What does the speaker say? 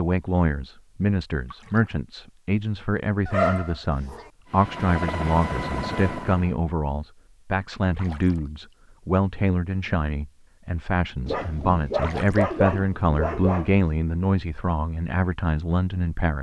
Awake lawyers, ministers, merchants, agents for everything under the sun, ox drivers and loggers in stiff gummy overalls, back-slanting dudes, well-tailored and shiny, and fashions and bonnets of every feather and color bloom gaily in the noisy throng and advertise London and Paris.